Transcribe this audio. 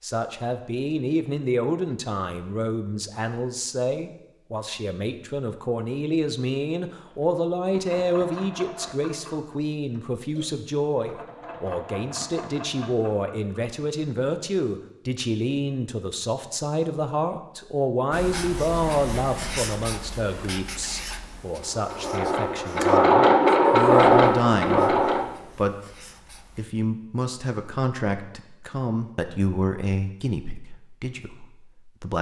Such have been, even in the olden time, Rome's annals say, whilst she a matron of Cornelia's mien, or the light air of Egypt's graceful queen, profuse of joy, or gainst it did she war, inveterate in virtue, did she lean to the soft side of the heart, or wisely bar love from amongst her griefs, for such the affections are. You are all dying, but if you must have a contract to come, that you were a guinea pig, did you?